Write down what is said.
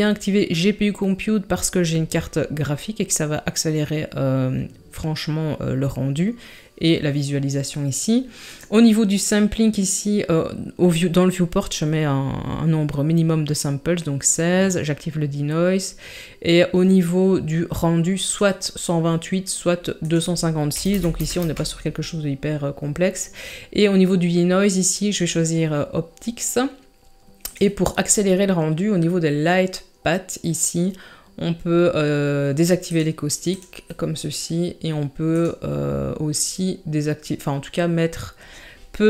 activer GPU Compute parce que j'ai une carte graphique et que ça va accélérer franchement le rendu et la visualisation ici. Au niveau du sampling ici, dans le viewport, je mets un nombre minimum de samples, donc 16, j'active le denoise. Et au niveau du rendu, soit 128, soit 256, donc ici on n'est pas sur quelque chose de hyper complexe. Et au niveau du denoise, ici je vais choisir Optics. Et pour accélérer le rendu, au niveau des light paths ici, on peut désactiver les caustiques comme ceci, et on peut aussi désactiver, enfin en tout cas mettre peu